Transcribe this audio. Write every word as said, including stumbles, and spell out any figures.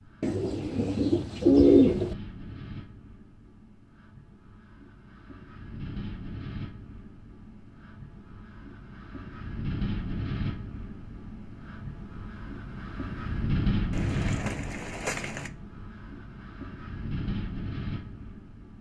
(no speech)